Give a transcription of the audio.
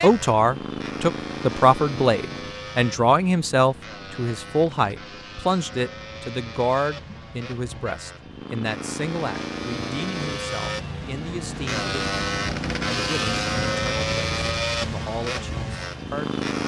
Otar took the proffered blade, and drawing himself to his full height, plunged it to the guard into his breast, in that single act redeeming himself in the esteem of the by giving an eternal place in the hall of chiefs.